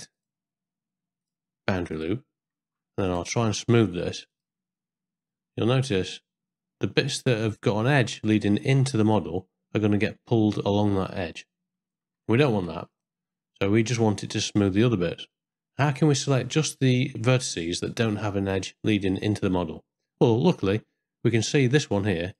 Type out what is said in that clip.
select boundary loop, and then I'll try and smooth this. You'll notice the bits that have got an edge leading into the model are going to get pulled along that edge. We don't want that, so we just want it to smooth the other bits. How can we select just the vertices that don't have an edge leading into the model? Well, luckily we can see this one here